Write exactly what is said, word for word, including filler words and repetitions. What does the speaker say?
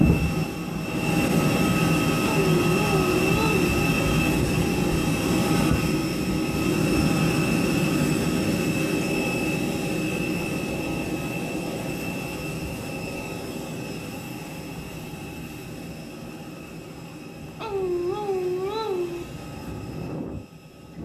(no speech)